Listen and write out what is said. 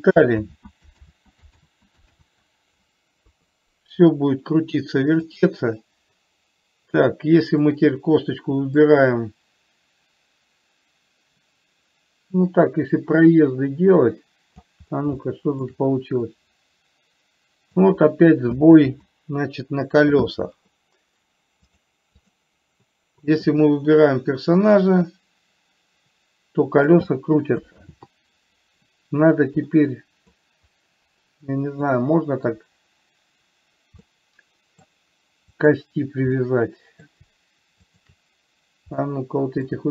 Далее все будет крутиться, вертеться. Так, если мы теперь косточку выбираем, ну так, если проезды делать, а ну-ка, что тут получилось? Вот опять сбой, значит, на колесах. Если мы выбираем персонажа, то колеса крутятся. Надо теперь, я не знаю, можно так к ости привязать. А ну-ка, вот этих